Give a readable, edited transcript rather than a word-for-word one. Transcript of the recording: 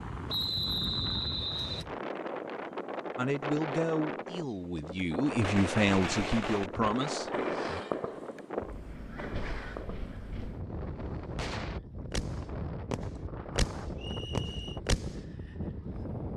And it will go ill with you if you fail to keep your promise.